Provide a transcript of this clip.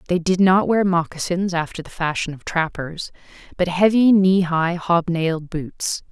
They did not wear moccasins after the fashion of trappers, but heavy knee-high hobnailed boots.